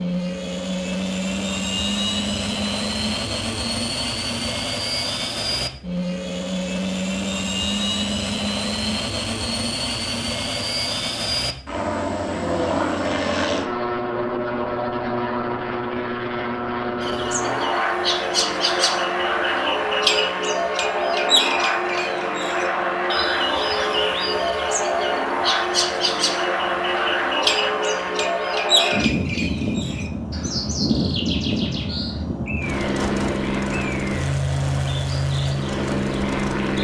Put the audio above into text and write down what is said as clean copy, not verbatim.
(no speech)